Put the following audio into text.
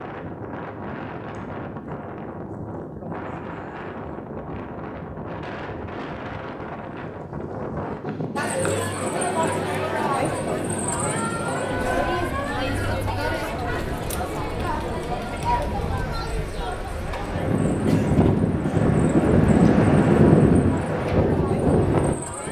(no speech)